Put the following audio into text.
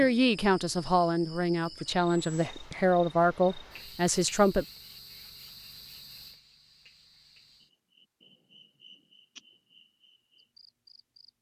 Hear ye, Countess of Holland, ring out the challenge of the Herald of Arkle as his trumpet.